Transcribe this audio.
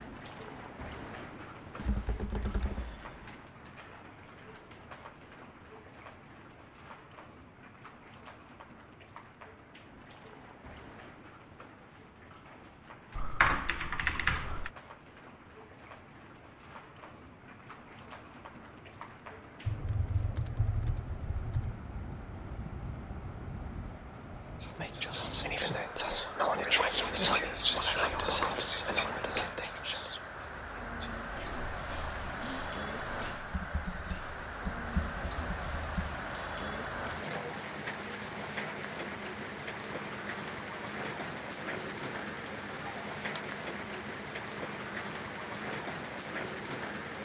And even though it's us, no one interacts with the type, it's just like the opposite. I think that's dangerous.